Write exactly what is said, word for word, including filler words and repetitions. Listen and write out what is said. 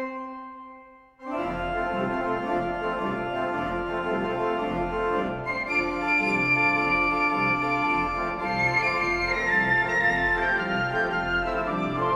(no speech)